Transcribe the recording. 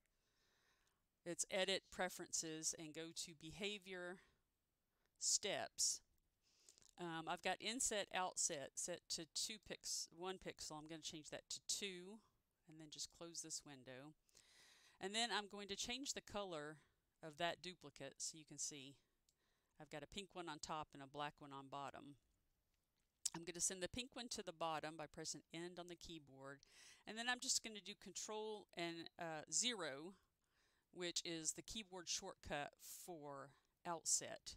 It's edit preferences and go to behavior steps. I've got inset outset set to 1 pixel. I'm going to change that to 2 and then just close this window. And then I'm going to change the color of that duplicate so you can see I've got a pink one on top and a black one on bottom. I'm going to send the pink one to the bottom by pressing End on the keyboard, and then I'm just going to do Control and 0, which is the keyboard shortcut for outset.